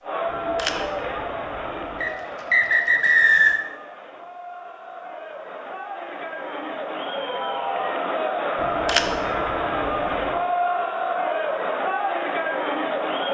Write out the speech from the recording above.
(no speech)